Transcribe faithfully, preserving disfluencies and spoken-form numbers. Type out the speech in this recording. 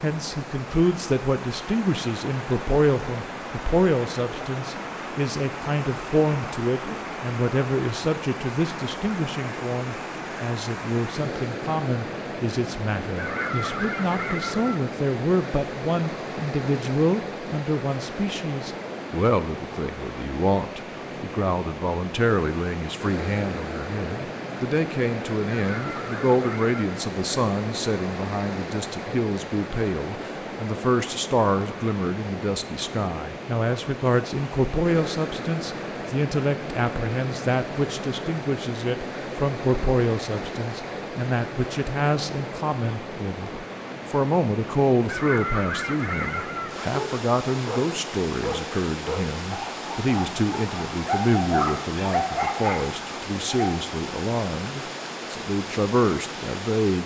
Hence he concludes that what distinguishes incorporeal from corporeal substance is a kind of form to it, and whatever is subject to this distinguishing form, as it were something common, is its matter. This would not be so if there were but one individual under one species. "Well, little thing, what do you want?" he growled involuntarily, laying his free hand on her head. The day came to an end. The golden radiance of the sun setting behind the distant hills grew pale, and the first stars glimmered in the dusky sky. Now, as regards incorporeal substance, the intellect apprehends that which distinguishes it from corporeal substance, and that which it has in common with it. For a moment a cold thrill passed through him. Half-forgotten ghost stories occurred to him, but he was too intimately familiar with the life of the forest to be seriously alarmed. So they traversed that vague